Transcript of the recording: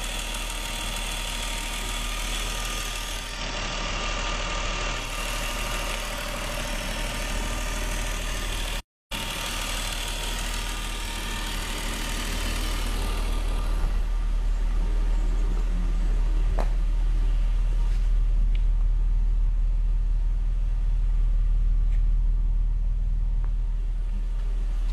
(no speech)